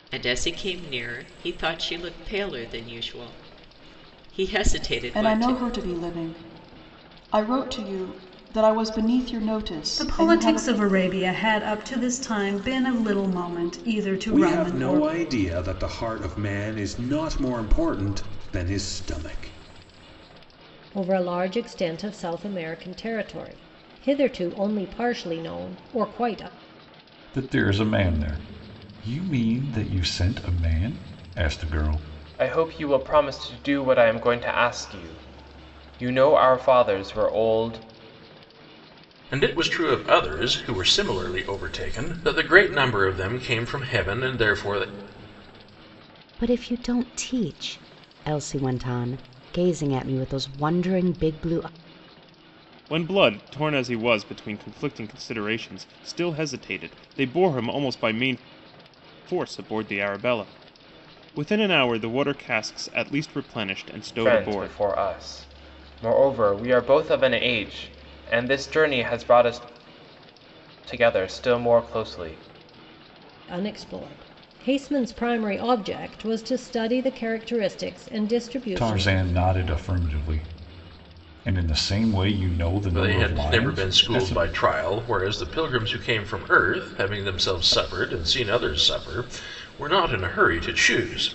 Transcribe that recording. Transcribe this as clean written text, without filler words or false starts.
and as he came nearer he thought she looked paler than usual. He hesitated. And I know her to be living. I wrote to you that I was beneath your notice. The politics of Arabia had up to this time been of little moment either to Roman or... We have no idea that the heart of man is not more important than his stomach. Over a large extent of South American territory, hitherto only partially known, or quite... That there is a man there. You mean that you sent a man? Asked the girl. I hope you will promise to do what I am going to ask you. You know our fathers were old... And it was true of others who were similarly overtaken, that the great number of them came from heaven, and therefore... But if you don't teach, Elsie went on, gazing at me with those wondering big blue eyes. When Blood, torn as he was between conflicting considerations, still hesitated, they bore him almost by main force aboard the Arabella. Within an hour the water casks at least replenished and stowed aboard. Before us. Moreover, we are both of an age, and this journey has brought us together still more closely. Unexplored. Haseman's primary object was to study the characteristics and distribution... Tarzan nodded affirmatively. And in the same way you know the number of lions... They had never been schooled by trial, whereas the pilgrims who came from Earth, having themselves suffered and seen others suffer, were not in a hurry to choose.